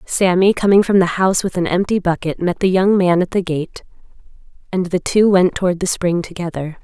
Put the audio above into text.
Sammy, coming from the house with an empty bucket, met the young man at the gate, and the two went toward the spring together.